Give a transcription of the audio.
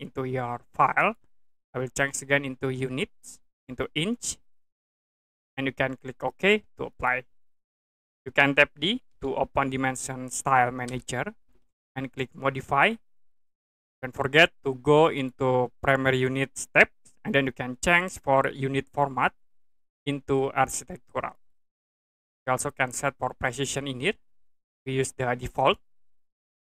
into your file. I will change again into units, into inch, and you can click OK to apply. You can tap D to open Dimension Style Manager and click Modify. Don't forget to go into Primary Unit steps, and then you can change for unit format into architectural. You also can set for precision in here. We use the default.